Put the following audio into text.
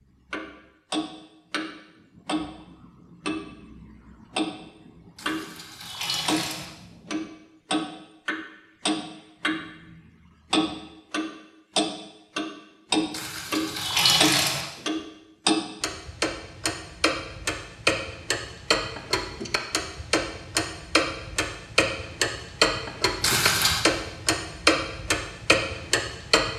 (no speech)